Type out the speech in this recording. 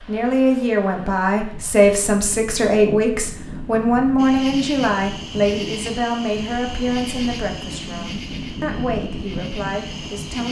Nearly a year went by, save some 6 or 8 weeks, when one morning in July, Lady Isabel made her appearance in the breakfast room. "Can't wait," he replied, his tone